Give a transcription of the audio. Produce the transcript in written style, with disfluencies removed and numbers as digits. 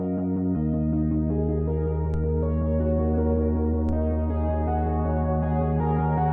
(no speech)